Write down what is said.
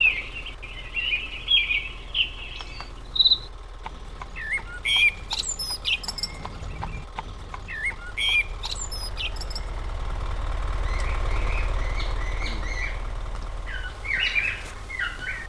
(no speech)